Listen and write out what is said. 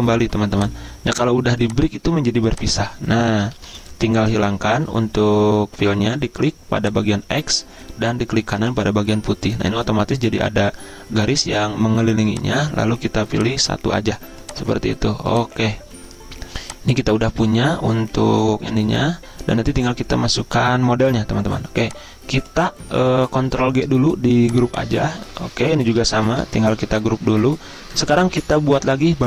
kembali teman-teman. Nah kalau udah di break itu menjadi berpisah. Nah tinggal hilangkan untuk filenya, diklik pada bagian X dan diklik kanan pada bagian putih. Nah ini otomatis jadi ada garis yang mengelilinginya, lalu kita pilih satu aja seperti itu. Oke, ini kita udah punya untuk ininya, dan nanti tinggal kita masukkan modelnya teman-teman. Oke, kita Ctrl G dulu di grup aja. Oke, ini juga sama, tinggal kita grup dulu. Sekarang kita buat lagi